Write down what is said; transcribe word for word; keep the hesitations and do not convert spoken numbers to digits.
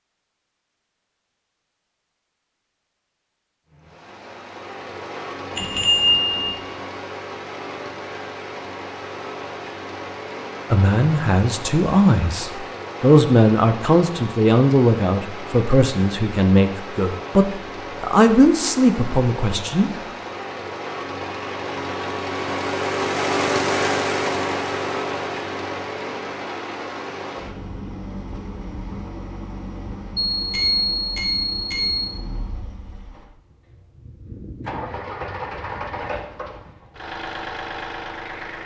A man has two eyes. Those men are constantly on the lookout for persons who can make good. But I will sleep upon the question.